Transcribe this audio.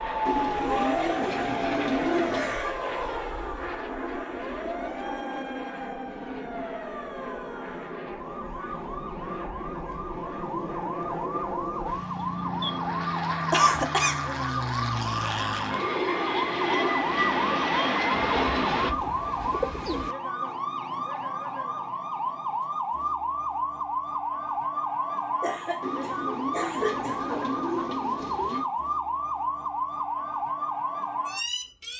(no speech)